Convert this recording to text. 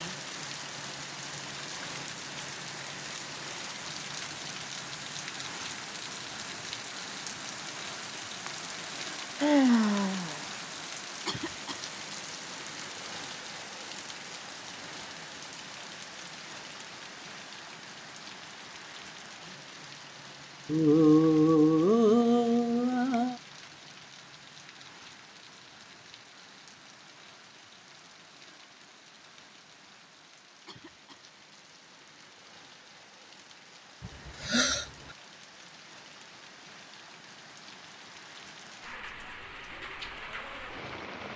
(no speech)